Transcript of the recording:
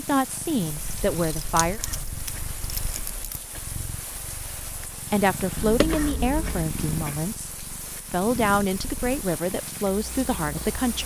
not seen that where the fire, and after floating in the air for a few moments, fell down into the great river that flows through the heart of the country.